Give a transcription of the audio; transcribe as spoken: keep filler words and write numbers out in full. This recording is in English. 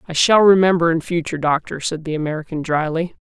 "I shall remember in future, Doctor," said the American dryly.